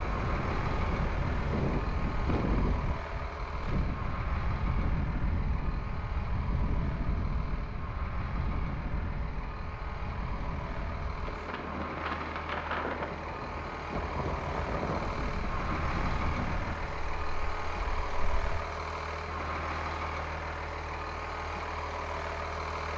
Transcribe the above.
(no speech)